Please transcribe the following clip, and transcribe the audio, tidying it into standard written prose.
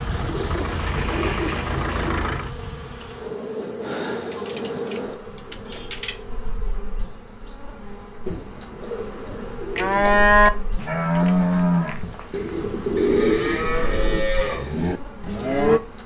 (no speech)